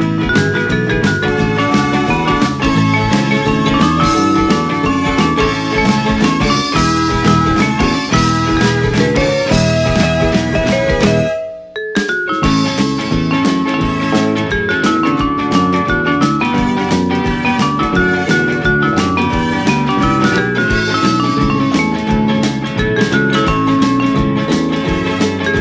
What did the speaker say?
(no speech)